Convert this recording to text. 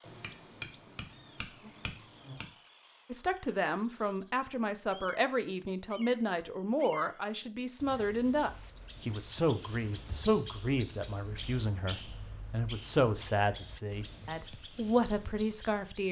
I stuck to them from after my supper every evening till midnight or more. I should be smothered in dust. He was so grieved at my refusing her, and it was so sad to see. What a pretty scarf, dear.